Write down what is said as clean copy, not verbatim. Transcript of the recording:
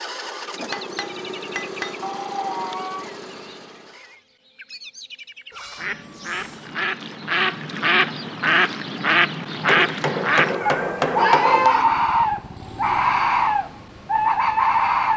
(no speech)